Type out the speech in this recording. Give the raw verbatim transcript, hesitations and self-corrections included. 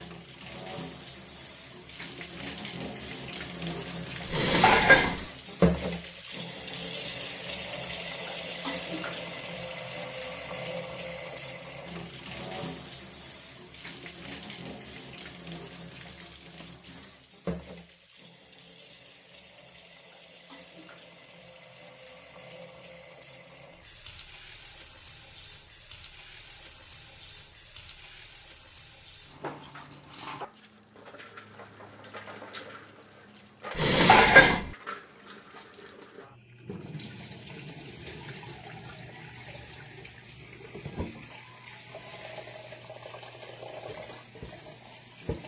(no speech)